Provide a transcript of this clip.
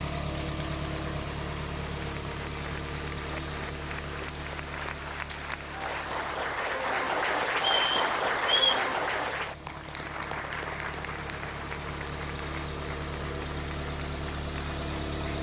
(no speech)